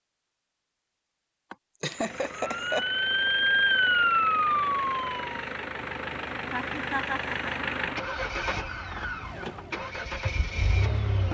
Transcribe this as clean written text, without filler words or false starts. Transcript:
(no speech)